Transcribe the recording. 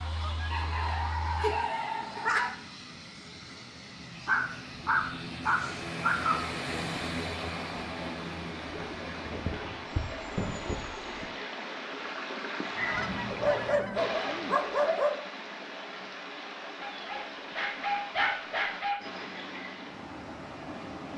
(no speech)